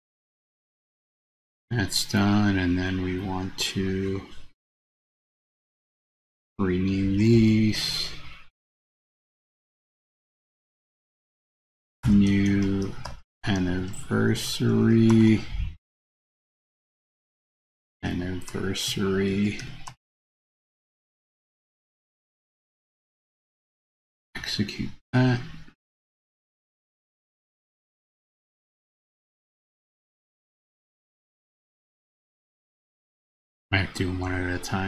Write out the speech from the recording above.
That's done, and then we want to rename these. New anniversary. Execute that. I have to do them one at a time.